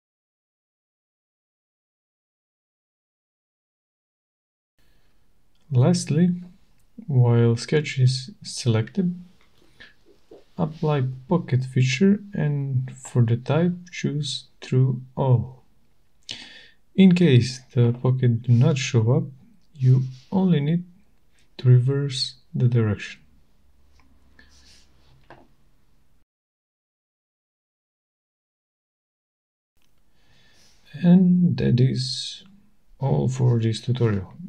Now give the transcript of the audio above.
Lastly, while sketch is selected, apply pocket feature and for the type choose True All. In case the pocket do not show up, you only need to reverse the direction. And that is all for this tutorial.